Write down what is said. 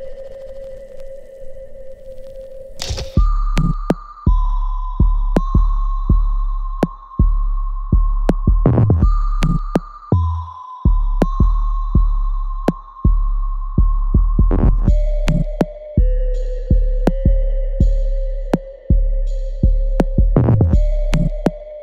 (no speech)